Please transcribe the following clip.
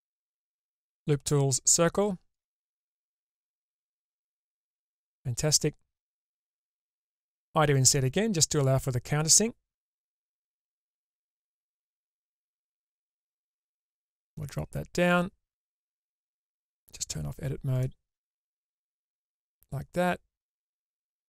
Loop Tools circle. Fantastic. IDO inset again, just to allow for the countersink. We'll drop that down. Just turn off edit mode like that.